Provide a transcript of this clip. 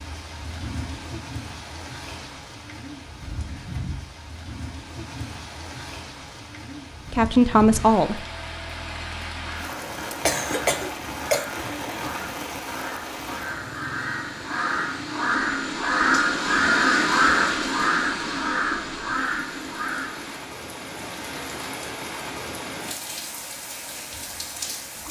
Captain Thomas Auld.